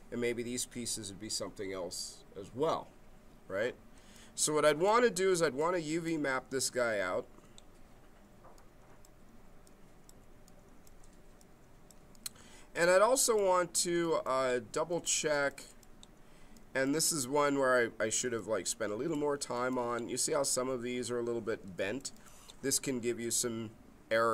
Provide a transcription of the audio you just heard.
and maybe these pieces would be something else as well, right? So what I'd want to do is I'd want to UV map this guy out. And I'd also want to double check, and this is one where I should have like spent a little more time on. You see how some of these are a little bit bent? This can give you some error